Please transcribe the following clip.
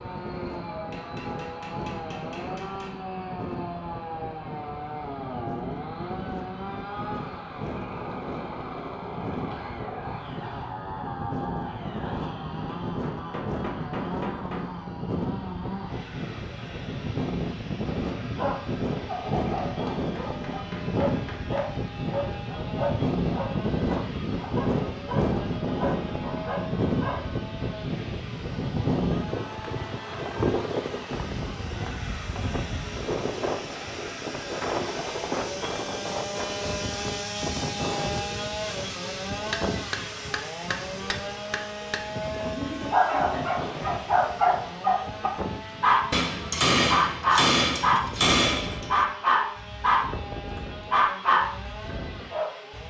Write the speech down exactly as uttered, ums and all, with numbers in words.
(no speech)